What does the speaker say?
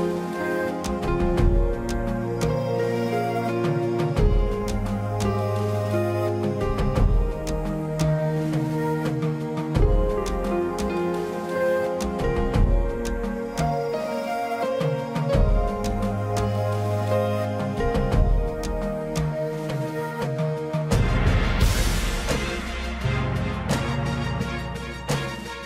(no speech)